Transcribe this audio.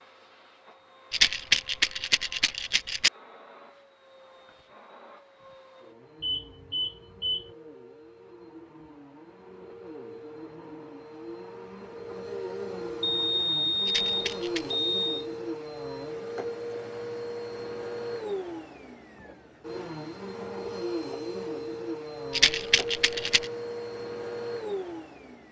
(no speech)